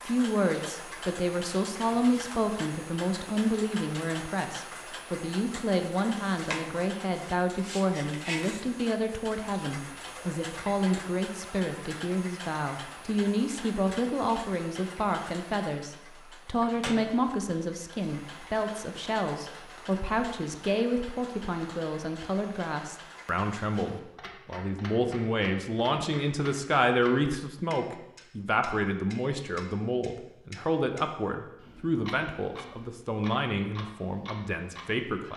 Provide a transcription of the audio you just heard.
Few words, but they were so solemnly spoken that the most unbelieving were impressed. For the youth laid one hand on the grey head bowed before him, and lifted the other toward heaven, as if calling the Great Spirit to hear his vow. To Eunice he brought little offerings of bark and feathers, taught her to make moccasins of skin, belts of shells, or pouches gay with porcupine quills and coloured grass. The ground trembled, while these molten waves, launching into the sky their wreaths of smoke, evaporated the moisture of the mold and hurled it upward through the vent holes of the stone lining in the form of dense vapor clouds.